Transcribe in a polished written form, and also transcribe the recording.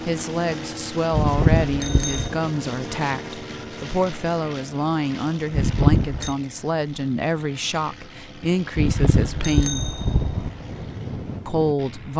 His legs swell already and his gums are attacked. The poor fellow is lying under his blankets on the sledge and every shock increases his pain. Cold,